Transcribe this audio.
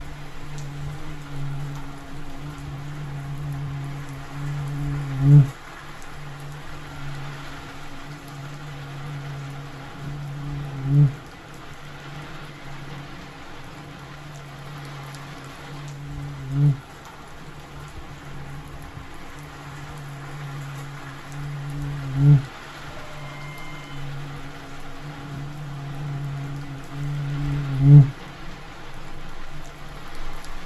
(no speech)